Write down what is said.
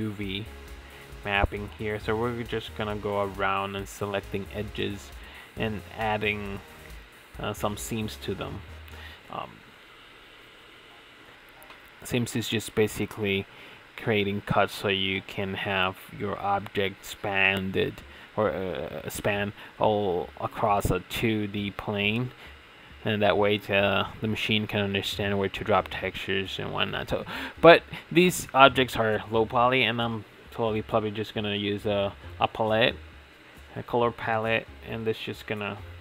UV mapping here. So we're just gonna go around and selecting edges and adding some seams to them. Seams is just basically creating cuts so you can have your object expanded or span all across a 2D plane, and that way the machine can understand where to drop textures and whatnot. So, but these objects are low poly, and I'm probably just gonna use a palette, a color palette, and that's just gonna